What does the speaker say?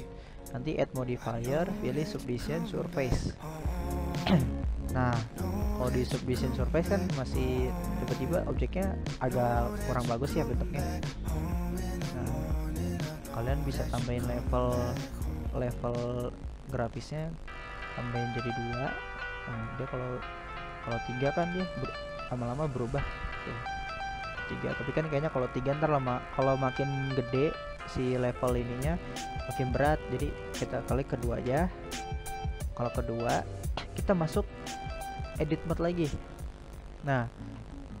Nanti add modifier, pilih subdivision surface. Nah, kalau di subdivision surface kan masih tiba-tiba objeknya agak kurang bagus ya bentuknya. Nah, kalian bisa tambahin level grafisnya, tambahin jadi 2. Nah, dia kalau 3 kan dia lama-lama berubah tuh 3, tapi kan kayaknya kalau 3 ntar kalau makin gede si level ininya makin berat, jadi kita klik kedua aja. Kalau kedua kita masuk edit mode lagi. Nah,